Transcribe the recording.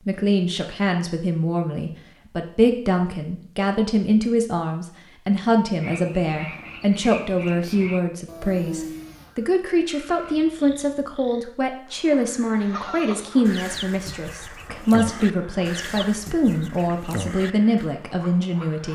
McLean shook hands with him warmly, but Big Duncan gathered him into his arms and hugged him as a bear, and choked over a few words of praise. The good creature felt the influence of the cold, wet, cheerless morning quite as keenly as her mistress. Must be replaced by the spoon, or possibly the niblick of ingenuity.